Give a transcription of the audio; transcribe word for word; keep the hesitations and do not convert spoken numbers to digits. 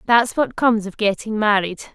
That's what comes of getting married.